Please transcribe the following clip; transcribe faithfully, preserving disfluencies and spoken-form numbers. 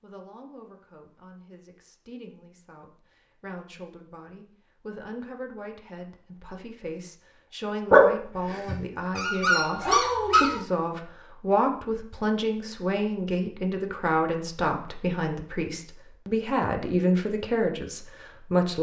with a long overcoat on his exceedingly stout, round-shouldered body, with uncovered white head and puffy face, showing the white ball of the eye he had lost, Kutúzov walked with plunging, swaying gait into the crowd and stopped behind the priest. To be had even for the carriages, much